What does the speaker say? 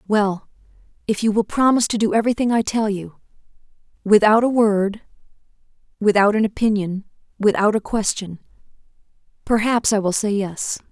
Well, if you will promise to do everything I tell you, without a word, without an opinion, without a question, perhaps I will say yes.